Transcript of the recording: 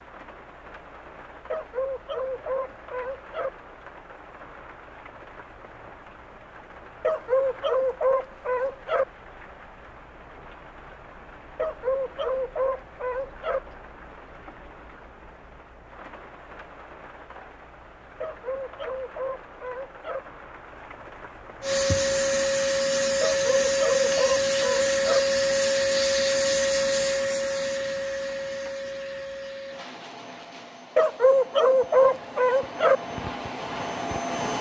(no speech)